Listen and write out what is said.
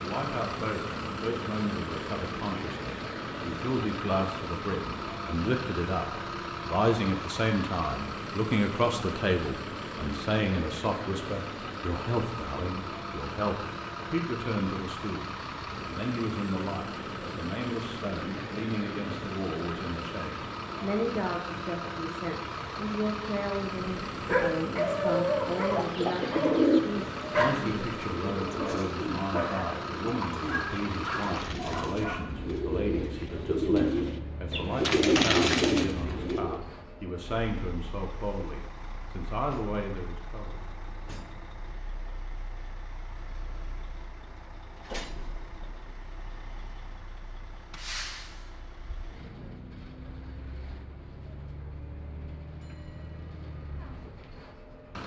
Whitehouse boast great memory of a cup of consciousness. He filled his glass to the brim and lifted it up, rising at the same time, looking across the table and saying in a soft whisper, "Your health, darling, your health." Pete returned to the stool, and then he was in the light, but the nameless stone leaning against the wall was in the shade. Many dogs have just been sent into their trails and asphalt all over the United States. Annesley pictured Rose before his mind's eye, the woman with whom Peasy's wife had relations with the ladies he had just left. As the lights of the town poured in on his path, he was saying to himself coldly, since either way there was trouble.